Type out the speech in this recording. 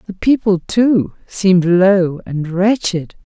The people, too, seemed low and wretched.